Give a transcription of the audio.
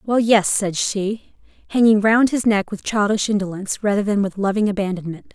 "Well, yes," said she, hanging round his neck with childish indolence rather than with loving abandonment.